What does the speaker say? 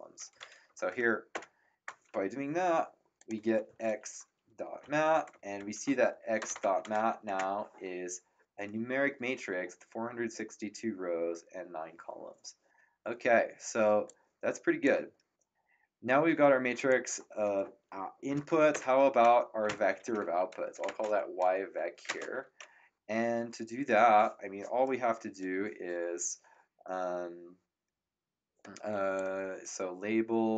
So here, by doing that, we get x.mat, and we see that x.mat now is a numeric matrix with 462 rows and 9 columns. Okay, so that's pretty good. Now we've got our matrix of inputs. How about our vector of outputs? I'll call that yvec here. And to do that, I mean, all we have to do is so label